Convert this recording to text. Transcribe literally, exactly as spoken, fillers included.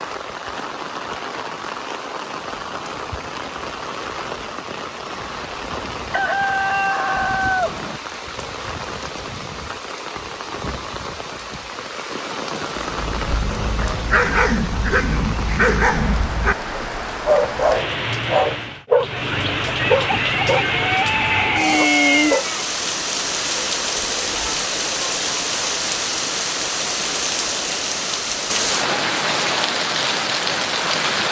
(no speech)